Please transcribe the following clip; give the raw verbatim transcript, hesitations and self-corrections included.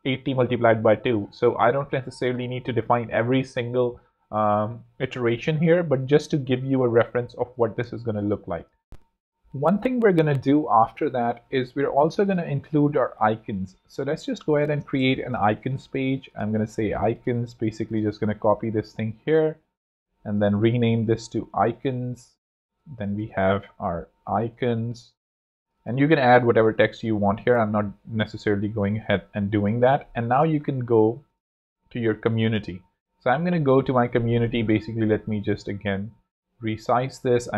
eighty multiplied by two. So I don't necessarily need to define every single um, iteration here, but just to give you a reference of what this is going to look like. One thing we're going to do after that is we're also going to include our icons. So let's just go ahead and create an icons page. I'm going to say icons, basically just going to copy this thing here and then rename this to icons. Then we have our icons, and you can add whatever text you want here. I'm not necessarily going ahead and doing that. And now you can go to your community. So I'm going to go to my community. Basically, let me just again resize this.